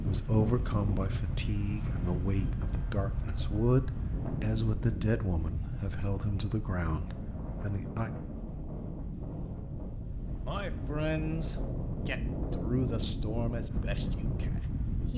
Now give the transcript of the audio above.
was overcome by fatigue and the weight of the darkness would, as with the dead woman, have held him to the ground. My friends, get through the storm as best you can.